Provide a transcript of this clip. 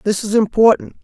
This is important